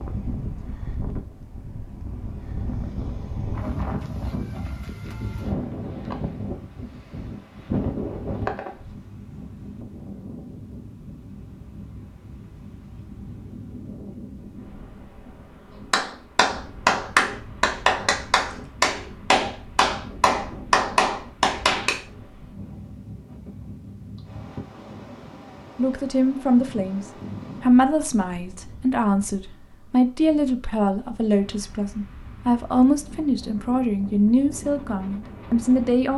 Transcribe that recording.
Looked at him from the flames. Her mother smiled and answered, "My dear little pearl of a lotus blossom, I have almost finished embroidering your new silk garment. Comes in the day